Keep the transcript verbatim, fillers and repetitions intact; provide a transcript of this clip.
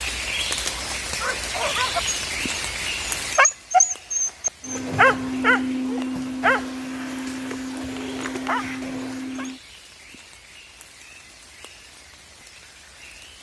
(no speech)